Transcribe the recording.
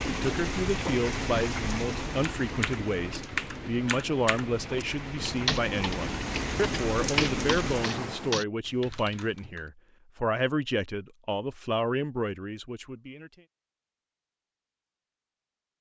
He took her through the field by the most unfrequented ways, being much alarmed lest they should be seen by anyone. Therefore, only the bare bones of the story which you will find written here, for I have rejected all the flowery embroideries which would be entertaining.